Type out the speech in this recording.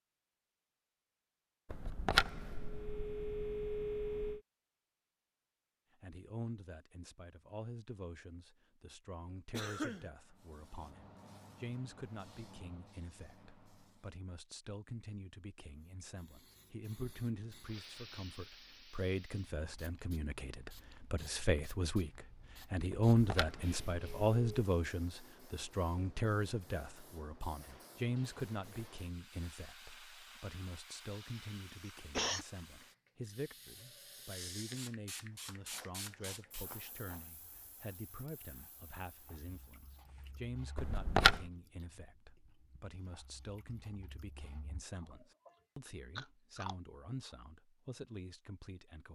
And he owned that, in spite of all his devotions, the strong terrors of death were upon him. James could not be king in effect, but he must still continue to be king in semblance. He importuned his priests for comfort, prayed, confessed, and communicated, but his faith was weak, and he owned that, in spite of all his devotions, the strong terrors of death were upon him. James could not be king in effect, but he must still continue to be king in semblance. His victory, by relieving the nation from the strong dread of popish tyranny, had deprived him of half his influence. James could not be king in effect, but he must still continue to be king in semblance. The theory, sound or unsound, was at least complete and coherent.